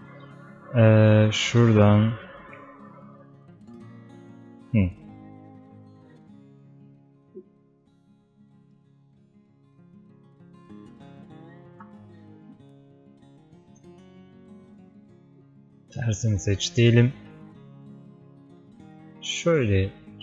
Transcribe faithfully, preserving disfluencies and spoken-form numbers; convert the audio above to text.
Ee, şuradan Hı. Tersini seç diyelim. Şöyle